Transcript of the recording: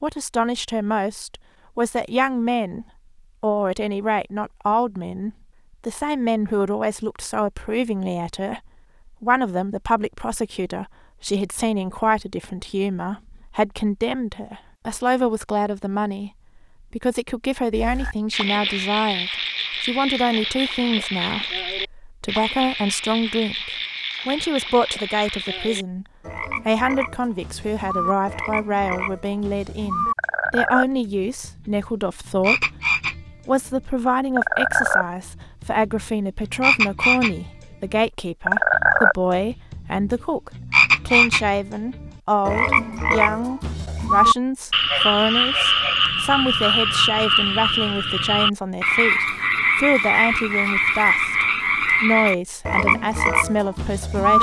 What astonished her most was that young men, or at any rate not old men, the same men who had always looked so approvingly at her, one of them, the public prosecutor, she had seen in quite a different humour, had condemned her. Maslova was glad of the money, because it could give her the only thing she now desired. She wanted only 2 things now, tobacco and strong drink. When she was brought to the gate of the prison, 100 convicts who had arrived by rail were being led in. Their only use, Nekhludoff thought, was the providing of exercise for Agrafena Petrovna Korny, the gatekeeper, the boy and the cook. Clean-shaven, old, young, Russians, foreigners, some with their heads shaved and rattling with the chains on their feet, filled the anteroom with dust, noise and an acid smell of perspiration.